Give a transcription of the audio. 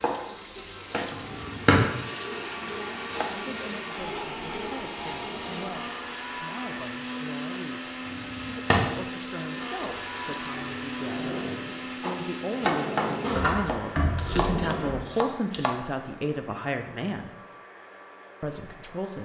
Passive electricity is connected to well. Now where are we? To the orchestra himself, said Tommy enthusiastically. And he's the only living creature that I know of who can tackle a whole symphony without the aid of a hired man. Present controls it.